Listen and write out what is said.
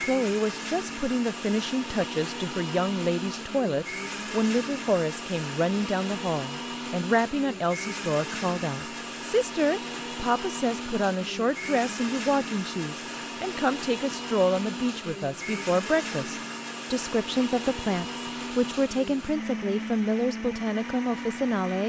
Chloe was just putting the finishing touches to her young lady's toilet when little Horace came running down the hall, and rapping on Elsie's door, called out, "Sister, Papa says put on a short dress and your walking shoes, and come take a stroll on the beach with us before breakfast." Descriptions of the plants, which were taken principally from Miller's Botanicum Officinale